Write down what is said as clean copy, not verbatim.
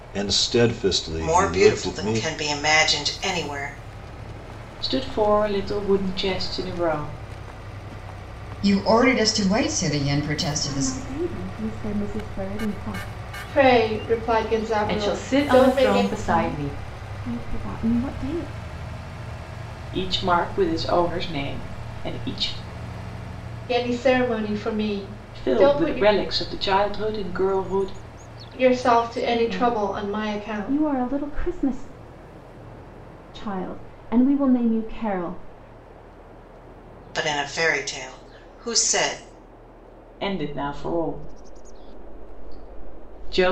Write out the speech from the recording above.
and steadfastly more beautiful than can be imagined anywhere, stood 4 little wooden chests in a row. You ordered us to wait, Citoyen, protested the Pray, replied Gonzalo, and shall sit on the throne beside me. You've forgotten what day. Each marked with its owner's name, and each any ceremony for me, filled with relics of the childhood and girlhood. Yourself to any trouble on my account. You are a little Christmas child, and we will name you Carol. But in a fairy tale, who said, ended now for all.